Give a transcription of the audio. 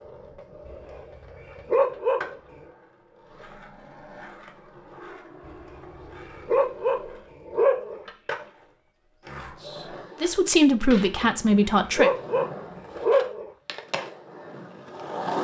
This would seem to prove that cats may be taught tricks.